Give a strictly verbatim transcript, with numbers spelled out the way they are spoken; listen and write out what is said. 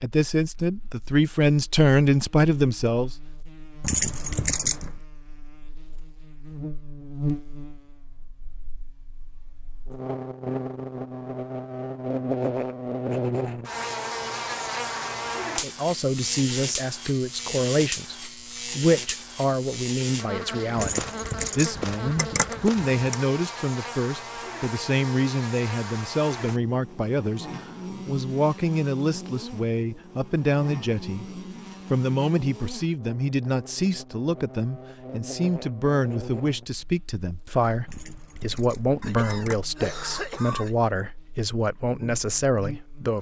At this instant, the three friends turned in spite of themselves. It also deceives us as to its correlations, which are what we mean by its reality. This man, whom they had noticed from the first, for the same reason they had themselves been remarked by others, was walking in a listless way up and down the jetty. From the moment he perceived them, he did not cease to look at them and seemed to burn with the wish to speak to them. Fire is what won't burn real sticks. Mental water is what won't necessarily, though